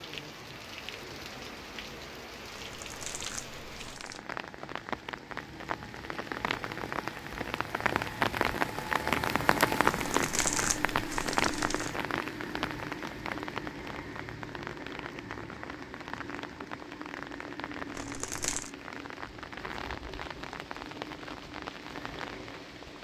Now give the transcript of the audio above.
(no speech)